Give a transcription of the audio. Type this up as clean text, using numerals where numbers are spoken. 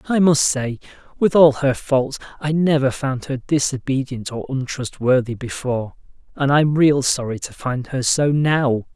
I must say, with all her faults, I never found her disobedient or untrustworthy before, and I'm real sorry to find her so now.